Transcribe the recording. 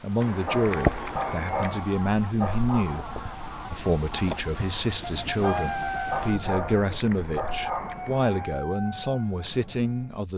Among the jury, there happened to be a man whom he knew, a former teacher of his sister's children, Peter Gerasimovich. A while ago, and some were sitting, others